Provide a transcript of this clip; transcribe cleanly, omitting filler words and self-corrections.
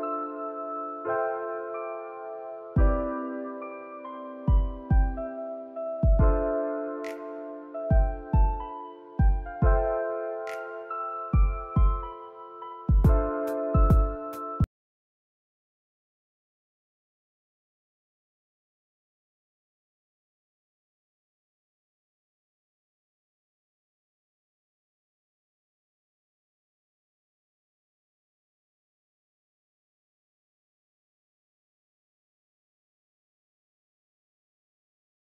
(no speech)